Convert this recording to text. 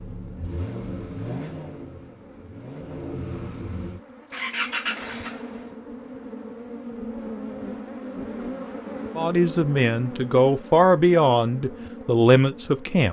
Bodies of men to go far beyond the limits of camp.